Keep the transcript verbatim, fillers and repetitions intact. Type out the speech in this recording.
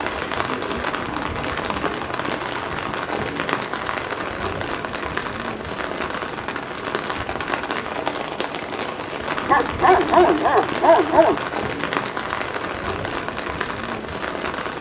Oh, oh, oh, oh, oh, oh.